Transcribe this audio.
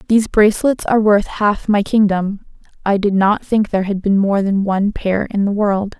These bracelets are worth half my kingdom. I did not think there had been more than one pair in the world.